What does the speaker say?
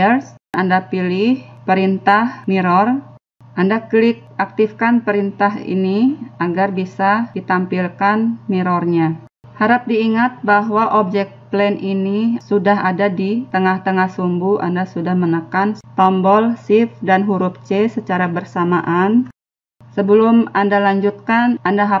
Anda pilih perintah mirror. Anda klik aktifkan perintah ini agar bisa ditampilkan mirrornya. Harap diingat bahwa objek plane ini sudah ada di tengah-tengah sumbu. Anda sudah menekan tombol Shift dan huruf C secara bersamaan. Sebelum Anda lanjutkan, Anda